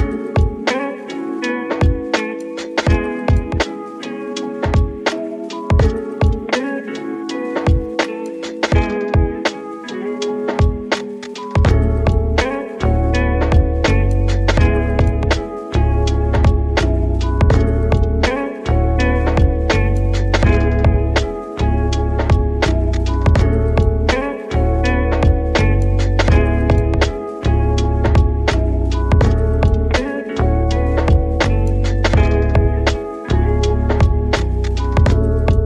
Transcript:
(no speech)